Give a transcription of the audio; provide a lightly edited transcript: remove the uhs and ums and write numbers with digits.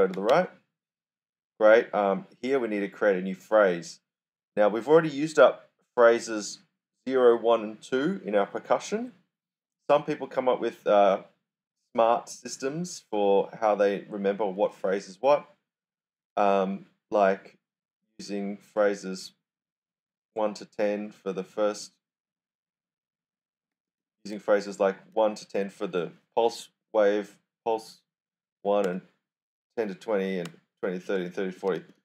Go to the right. Great. Here we need to create a new phrase. Now we've already used up phrases 0, 1, and 2 in our percussion. Some people come up with smart systems for how they remember what phrase is what, like using phrases 1 to 10 for the first, using phrases like 1 to 10 for the pulse wave, pulse 1, and 10 to 20, and 20 to 30, and 30 to 40.